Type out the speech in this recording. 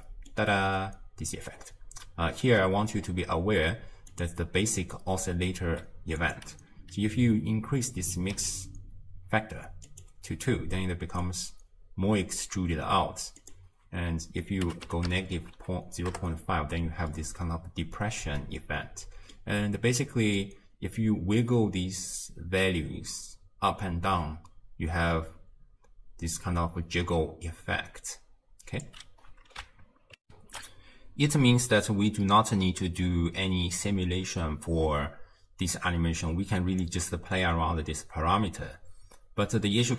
Ta-da! DC effect. Here I want you to be aware that's the basic oscillator event. So if you increase this mix factor to 2, then it becomes more extruded out. And if you go negative 0.5, then you have this kind of depression event. And basically, if you wiggle these values up and down, you have this kind of a jiggle effect. Okay. It means that we do not need to do any simulation for this animation. We can really just play around this parameter. But the issue